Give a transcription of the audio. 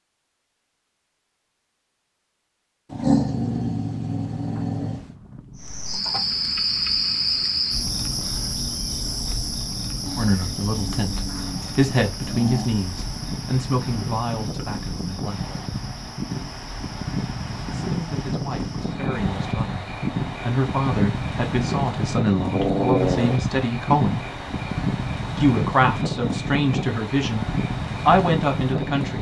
Corner of the little tent, his head between his knees, and smoking vile tobacco in his left. It seems that his wife was burying his brother, and her father had besought his son-in-law to follow the same steady calling. Due a craft so strange to her vision, I went up into the country